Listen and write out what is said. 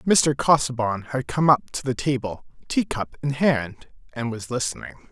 Mr. Casaubon had come up to the table, teacup in hand, and was listening.